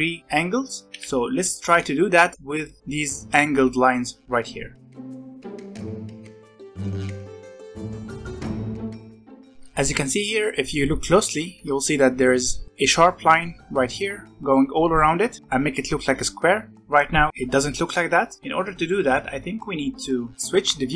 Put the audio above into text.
3 angles. So let's try to do that with these angled lines right here. As you can see here, if you look closely, you'll see that there is a sharp line right here going all around it and make it look like a square. Right now, it doesn't look like that. In order to do that, I think we need to switch the